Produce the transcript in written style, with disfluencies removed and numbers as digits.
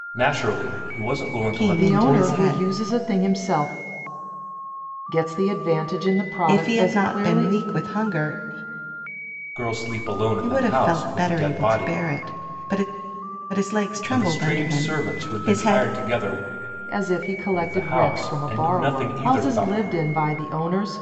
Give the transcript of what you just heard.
Naturally, he wasn't going to let the owner who uses a thing himself gets the advantage in the product. If he had not been weak with hunger, girls sleep alone in the house with a dead body. He would have felt better able to bear it, but his legs trembled under him. Servants who had been hired together as if he collected rents from a borrower. Houses lived in by the owners